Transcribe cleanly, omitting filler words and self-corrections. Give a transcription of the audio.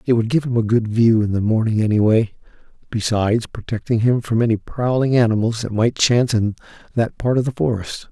It would give him a good view in the morning anyway, besides protecting him from any prowling animals that might chance in that part of the forest.